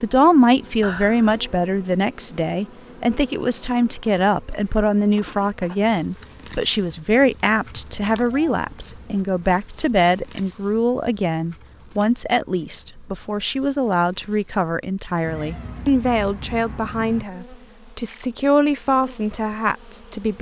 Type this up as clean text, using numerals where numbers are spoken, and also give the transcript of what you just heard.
The doll might feel very much better the next day and think it was time to get up and put on the new frock again, but she was very apt to have a relapse and go back to bed and gruel again once at least before she was allowed to recover entirely. The veil trailed behind her, too securely fastened to her hat to be